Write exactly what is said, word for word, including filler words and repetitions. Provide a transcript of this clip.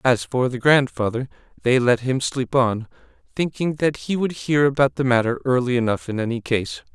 As for the grandfather, they let him sleep on, thinking that he would hear about the matter early enough in any case.